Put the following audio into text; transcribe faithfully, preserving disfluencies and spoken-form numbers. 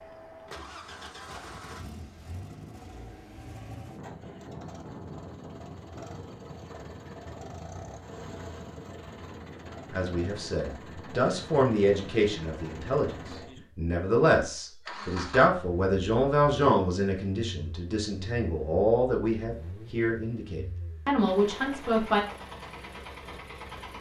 As we have said, does form the education of the intelligence. Nevertheless, it is doubtful whether Jean Valjean was in a condition to disentangle all that we have here indicated. Animal which hunts both by